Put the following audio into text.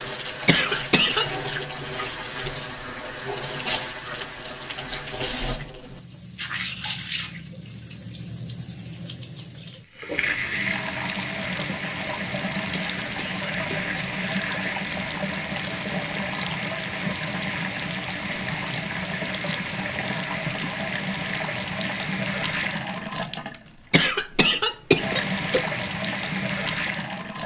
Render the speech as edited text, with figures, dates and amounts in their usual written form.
(no speech)